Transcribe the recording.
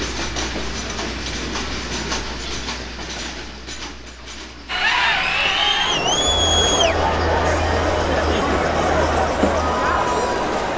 (no speech)